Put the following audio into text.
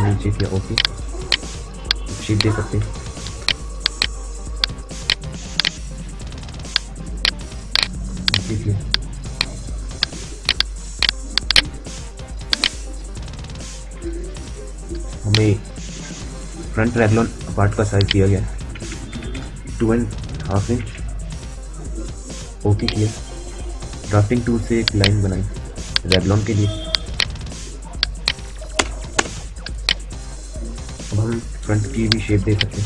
नीचे किया, okay sheet दे सकते। हमें फ्रंट रेगलोन पार्ट का साइज दिया गया 2.5 इंच, ओके किया। ड्राफ्टिंग टूल से एक लाइन बनाई रेगलोन के लिए। अब हम फ्रंट की भी शेप दे सकते हैं।